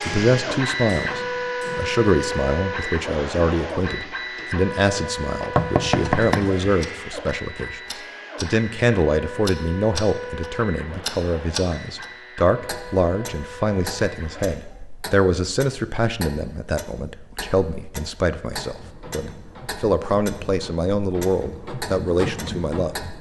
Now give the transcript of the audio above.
He possessed two smiles, a sugary smile with which I was already acquainted, and an acid smile which she apparently reserved for special occasions. The dim candlelight afforded me no help in determining the color of his eyes, dark, large, and finely set in his head. There was a sinister passion in them at that moment which held me in spite of myself, but to fill a prominent place in my own little world without relation to my love.